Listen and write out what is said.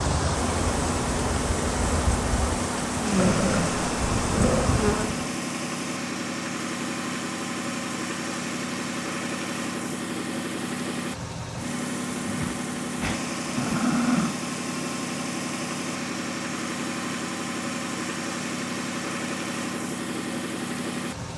(no speech)